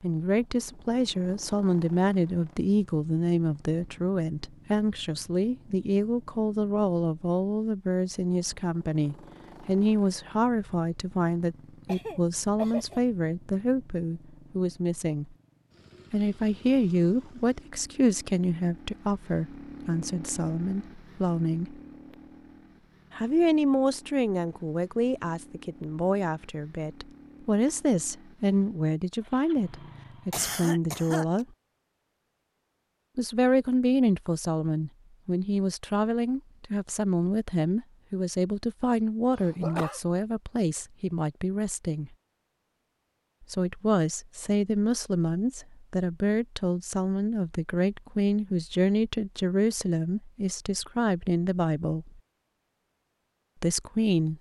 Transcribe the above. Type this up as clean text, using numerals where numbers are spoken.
In great displeasure, Solomon demanded of the eagle the name of the truant. Anxiously, the eagle called the roll of all the birds in his company, and he was horrified to find that it was Solomon's favorite, the hoopoe, who was missing. "And if I hear you, what excuse can you have to offer?" answered Solomon, frowning. "Have you any more string, Uncle Wiggily?" asked the kitten boy after a bit. "What is this, and where did you find it?" exclaimed the jeweler. It was very convenient for Solomon, when he was traveling, to have someone with him who was able to find water in whatsoever place he might be resting. So it was, say the Muslimans, that a bird told Solomon of the great queen whose journey to Jerusalem is described in the Bible. This queen,